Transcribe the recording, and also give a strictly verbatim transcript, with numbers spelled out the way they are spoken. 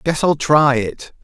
Guess I'll try it.